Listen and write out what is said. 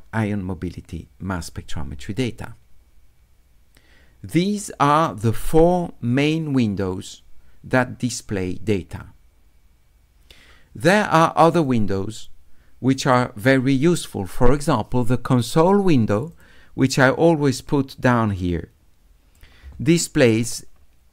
ion mobility mass spectrometry data. These are the 4 main windows that display data. There are other windows which are very useful. For example, the console window, which I always put down here, displays